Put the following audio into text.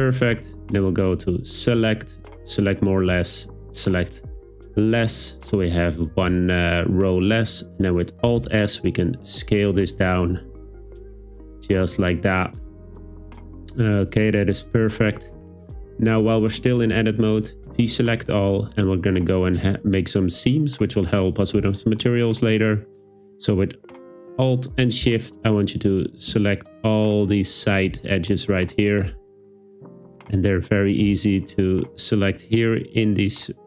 Perfect. Then we'll go to select more or less, select less. So we have one row less. And then with Alt S, we can scale this down just like that. Okay, that is perfect. Now, while we're still in edit mode, deselect all, and we're going to go and make some seams, which will help us with those materials later. So with Alt and Shift, I want you to select all these side edges right here. And they're very easy to select here in these